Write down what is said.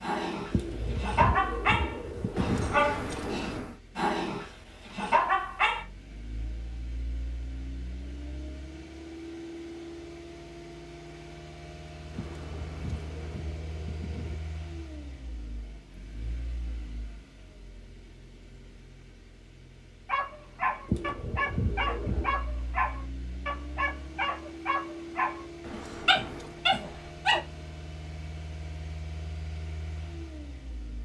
(no speech)